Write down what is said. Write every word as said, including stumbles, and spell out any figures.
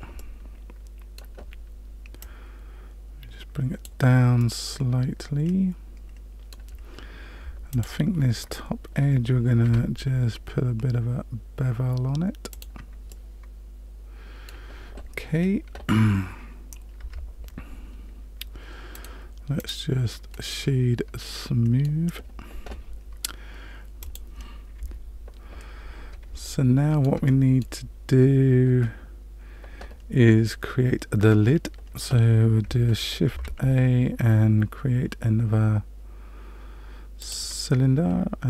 Just bring it down slightly. And I think this top edge we're gonna just put a bit of a bevel on it. Okay. Let's just shade smooth. So now what we need to do is create the lid. So we'll do Shift A and create another cylinder.